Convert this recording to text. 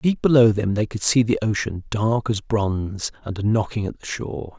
A peek below them, they could see the ocean, dark as bronze and knocking at the shore.